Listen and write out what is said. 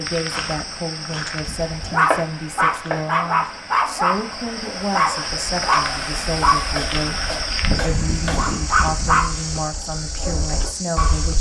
The days of that cold winter of 1776 wore on. So cold it was that the suffering of the soldiers were great. Their bleeding feet often leaving marks on the pure white snow by which